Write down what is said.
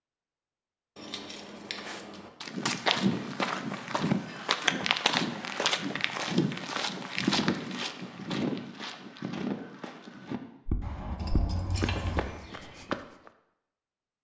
(no speech)